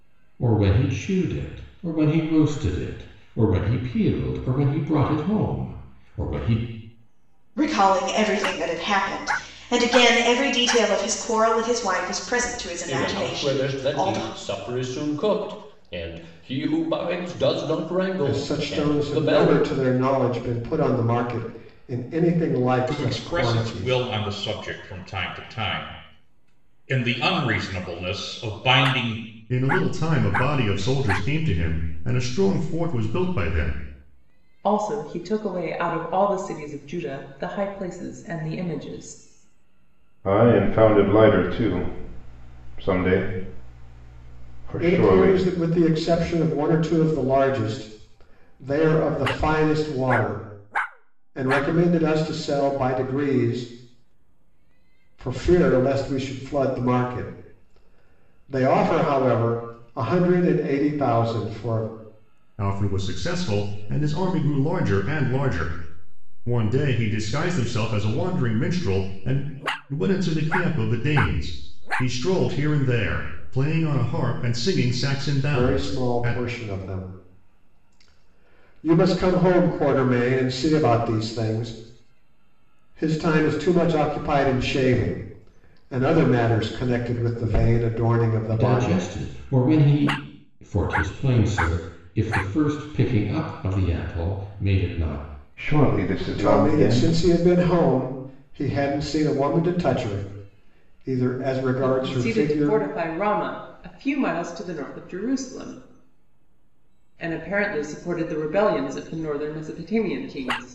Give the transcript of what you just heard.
or when he chewed it, or when he roasted it, or when he peeled, or when he brought it home, or when he... Recalling everything that had happened, and again every detail of his quarrel with his wife was present to his imagination. Where there's plenty, supper is soon cooked, and he who bides does not wrangle. As such stones have never, to their knowledge, been put on the market in anything like such quantities. To express its will on the subject from time to time, and the unreasonableness of binding... In a little time a body of soldiers came to him, and a strong fort was built by them. Also he took away out of all the cities of Judah the high places and the images. Aye, and found it lighter too, someday. For it appears that with the exception of one or two of the largest, they are of the finest water, and recommended us to sell by degrees, for fear lest we should flood the market. They offer, however, 180,000 for... Alfred was successful, and his army grew larger and larger. One day he disguised himself as a wandering minstrel and went into the camp of the Danes. He strolled here and there, playing on a harp and singing Saxon ballads. A very small portion of them. You must come home, Quatermain, and see about these things. His time is too much occupied in shaving, and other matters connected with the vain adorning of the body. Digested, or when he... For 'tis plain, sir, if the first picking up of the apple made it not. Surely this is told me that since he had been home, he hadn't seen a woman to touch her, either as regards her figure... to fortify Ramah, a few miles to the north of Jerusalem, and apparently supported the rebellions of the northern Mesopotamian kings.